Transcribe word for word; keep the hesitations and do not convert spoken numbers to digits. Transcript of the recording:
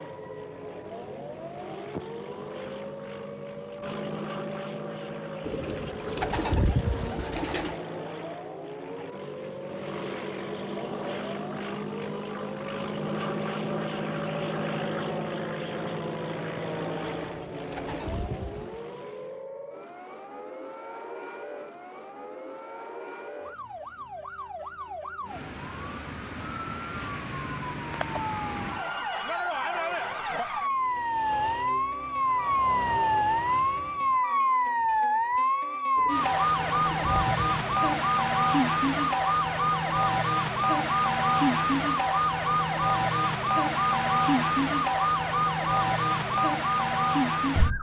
(no speech)